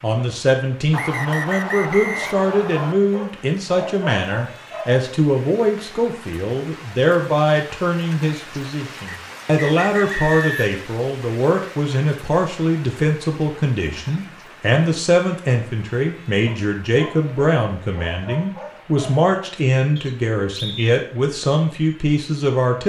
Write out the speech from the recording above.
On the 17th of November, Hood started and moved in such a manner as to avoid Schofield, thereby turning his position. By the latter part of April, the work was in a partially defensible condition, and the 7th Infantry, Major Jacob Brown commanding, was marched in to garrison it with some few pieces of artillery.